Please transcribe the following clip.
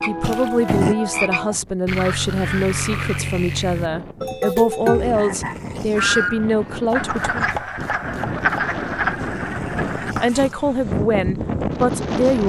He probably believes that a husband and wife should have no secrets from each other. Above all else, there should be no cloud between. And I call her Gwen, but there you